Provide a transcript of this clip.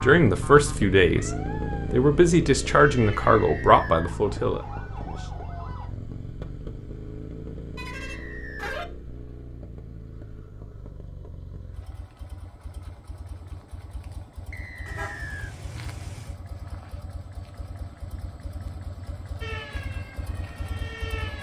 During the first few days, they were busy discharging the cargo brought by the flotilla.